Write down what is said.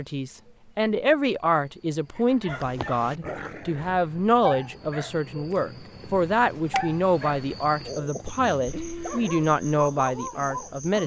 and every art is appointed by God to have knowledge of a certain work. For that which we know by the art of the pilot, we do not know by the art of medicine.